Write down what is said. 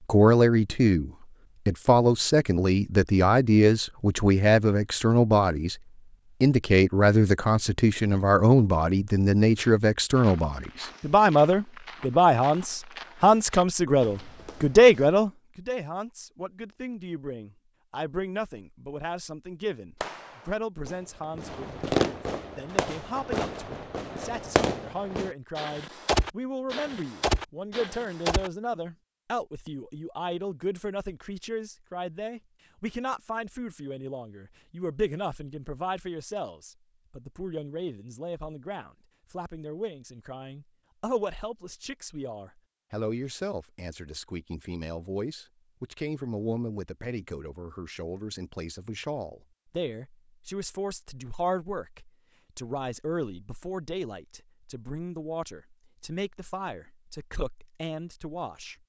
Corollary 2. It follows, secondly, that the ideas which we have of external bodies indicate rather the constitution of our own body than the nature of external bodies. Goodbye, Mother. Goodbye, Hans. Hans comes to Gretel. Good day, Gretel. Good day, Hans. What good thing do you bring? I bring nothing, but would have something given. Gretel presents Hans with the gift. Then they came hopping up to her, satisfied their hunger, and cried, We will remember you. One good turn deserves another. Out with you, you idle, good-for-nothing creatures, cried they. We cannot find food for you any longer. You are big enough and can provide for yourselves. But the poor young ravens lay upon the ground, flapping their wings and crying, Oh, what helpless chicks we are! Hello yourself, answered a squeaking female voice, which came from a woman with a petticoat over her shoulders in place of a shawl. There, she was forced to do hard work, to rise early, before daylight, to bring the water, to make the fire, to cook, and to wash.